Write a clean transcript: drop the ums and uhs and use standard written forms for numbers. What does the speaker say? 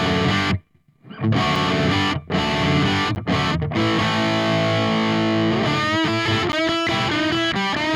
(no speech)